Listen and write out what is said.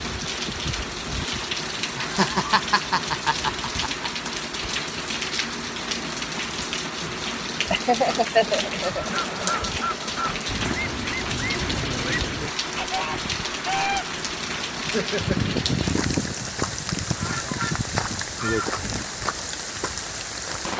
Yes.